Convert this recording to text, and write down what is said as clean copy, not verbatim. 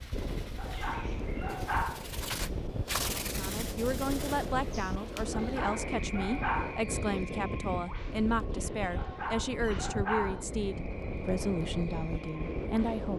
"You are going to let Black Donald or somebody else catch me?" exclaimed Capitola in mock despair as she urged her wearied steed. "Resolution, Dolly dear, and I hope